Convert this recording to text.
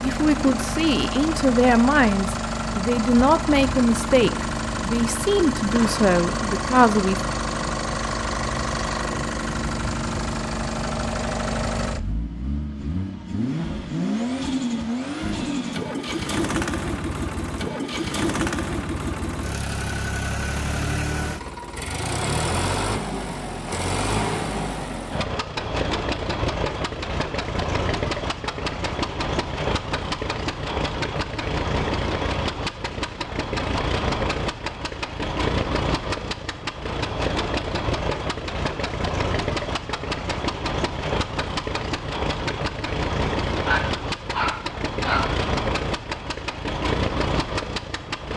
If we could see into their minds, they do not make a mistake. They seem to do so because we